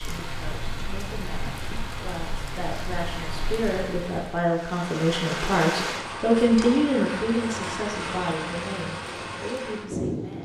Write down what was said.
That rational spirit with that vital confirmation of heart, though continued in the fleeting successive body of the name, it would be the same man.